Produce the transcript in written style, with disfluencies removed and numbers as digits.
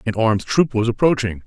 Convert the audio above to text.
An armed troop was approaching.